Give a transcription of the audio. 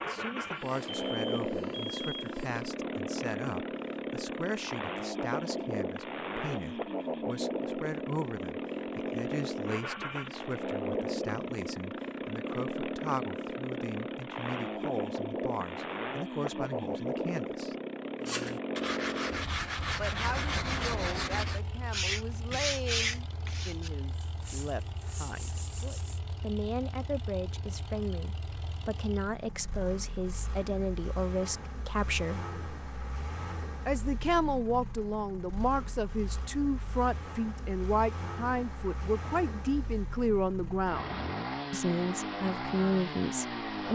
As soon as the bars were spread open and the Swifter passed and set up, a square sheet of the stoutest canvas, painted, was spread over them, the edges laced to the Swifter with the stout lacing, and the crowfoot toggled through the intermediate holes in the bars and the corresponding holes in the canvas. But how did you know that the camel was lame in his left hind foot? The man at the bridge is friendly, but cannot expose his identity or risk capture. As the camel walked along, the marks of his 2 front feet and right hind foot were quite deep and clear on the ground. Needs of communities.